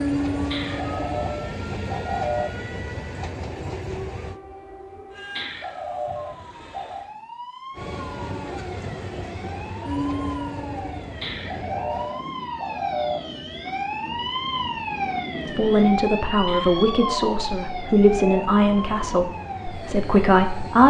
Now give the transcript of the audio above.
Fallen into the power of a wicked sorcerer who lives in an iron castle, said Quickeye.